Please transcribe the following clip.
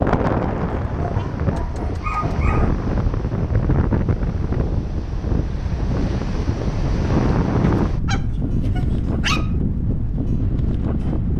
(no speech)